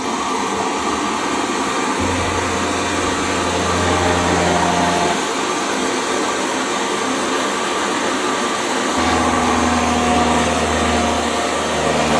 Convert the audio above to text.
(no speech)